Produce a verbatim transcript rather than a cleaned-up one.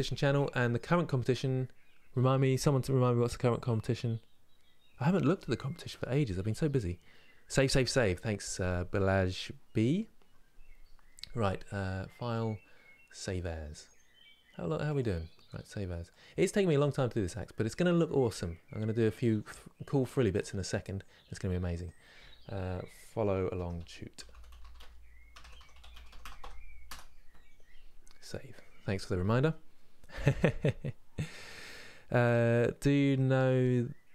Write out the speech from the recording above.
channel, and the current competition, remind me, someone to remind me what's the current competition. I haven't looked at the competition for ages, I've been so busy. Save, save, save, thanks uh, Bilaj B. Right, uh, file, save as. How, how are we doing? Right, save as. It's taken me a long time to do this axe, but it's going to look awesome. I'm going to do a few cool frilly bits in a second. It's going to be amazing. Uh, follow along, shoot. Save. Thanks for the reminder. uh, do you know